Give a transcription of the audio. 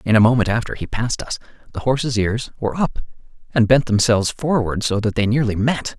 In a moment after he passed us, the horse's ears were up and bent themselves forward so that they nearly met.